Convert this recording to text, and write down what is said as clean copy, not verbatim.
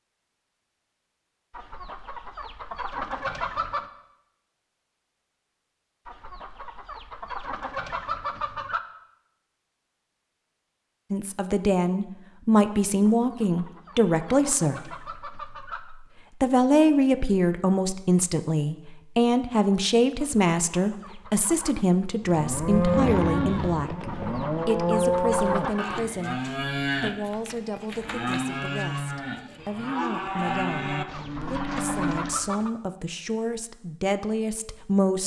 Of the den might be seen walking. Directly, sir. The valet reappeared almost instantly, and, having shaved his master, assisted him to dress entirely in black. It is a prison within a prison. The walls are double the thickness of the rest. Have you not, madame, put aside some of the surest, deadliest, most